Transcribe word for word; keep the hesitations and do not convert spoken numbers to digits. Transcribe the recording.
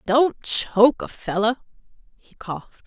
"Don't choke a fella," he coughed.